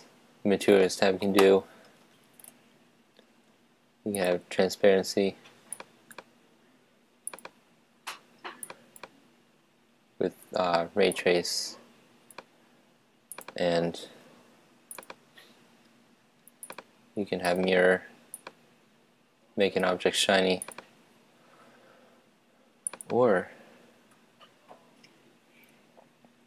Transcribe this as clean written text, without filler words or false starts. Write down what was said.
materials tab can do. We have transparency with ray trace and you can have mirror, make an object shiny, or